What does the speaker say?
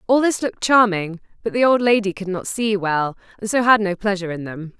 All this looked charming, but the old lady could not see well, and so had no pleasure in them.